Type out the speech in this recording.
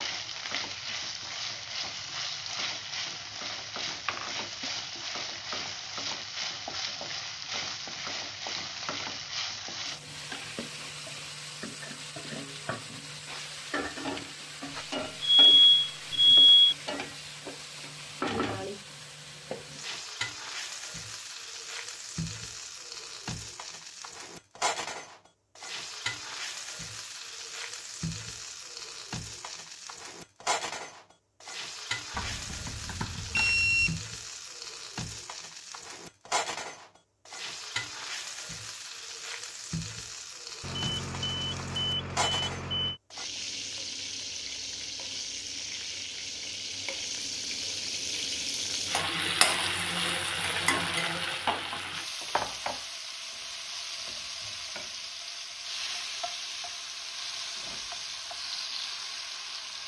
(no speech)